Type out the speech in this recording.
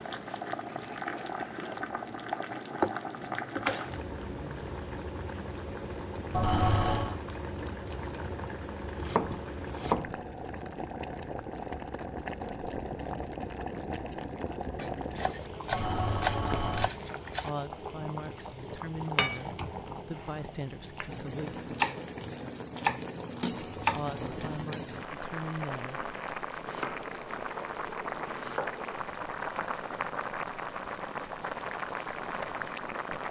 Odd by marks in determined manner, the bystanders carefully. Odd by marks in determined manner.